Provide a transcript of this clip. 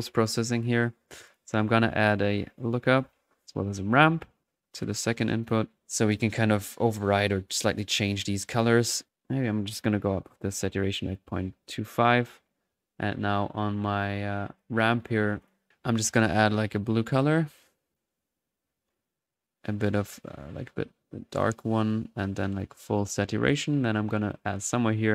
processing here. So I'm going to add a lookup as well as a ramp to the second input. So we can kind of override or slightly change these colors. Maybe I'm just going to go up with the saturation at 0.25. And now on my ramp here, I'm just going to add like a blue color. A bit of like a bit dark one, and then like full saturation. Then I'm going to add somewhere here